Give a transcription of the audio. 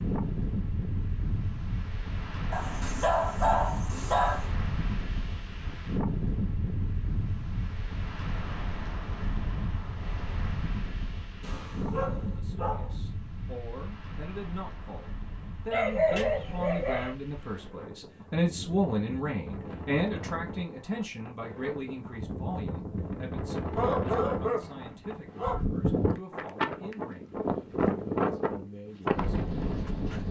The smallest, or tended not fall, then limp upon the ground in the first place, and had swollen in rain, and, attracting attention by greatly increased volume, had been supposed by unscientific observers to have fallen in rain. That's amazing.